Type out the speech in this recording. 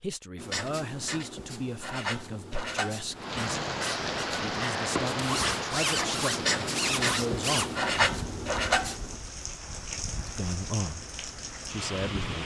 History for her has ceased to be a fabric of picturesque incidents. It is the study of private struggle that goes on. Going on, she said with a